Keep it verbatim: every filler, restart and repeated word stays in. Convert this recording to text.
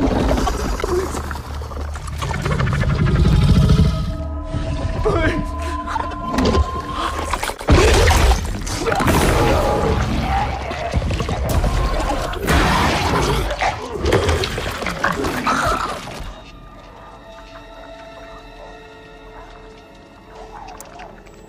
(no speech)